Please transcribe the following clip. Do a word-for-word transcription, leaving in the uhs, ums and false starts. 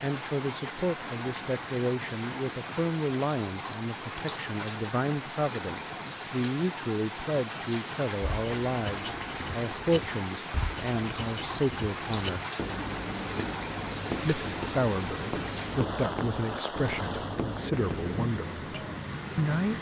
and for the support of this declaration with a firm reliance on the protection of divine providence, we mutually pledge to each other our lives, our fortunes, and our sacred honor." Missus Sowerberry looked up with an expression of considerable wonderment. "And I